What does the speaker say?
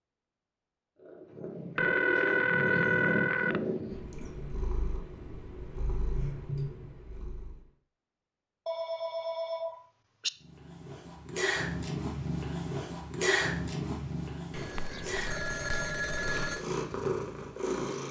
(no speech)